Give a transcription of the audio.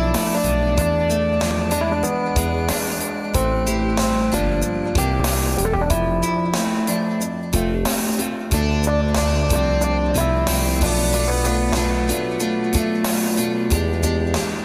(no speech)